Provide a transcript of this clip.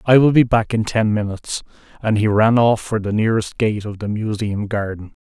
"I will be back in 10 minutes," and he ran off for the nearest gate of the museum garden.